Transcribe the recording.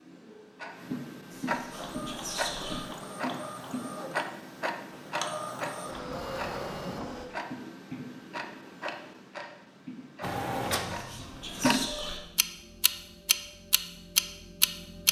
(no speech)